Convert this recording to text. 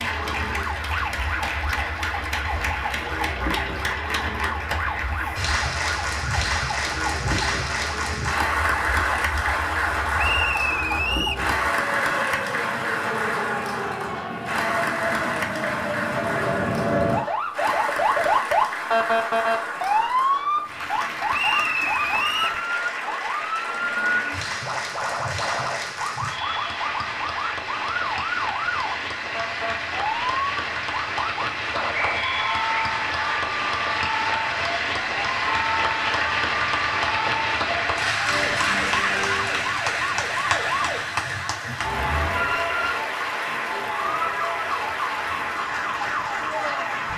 (no speech)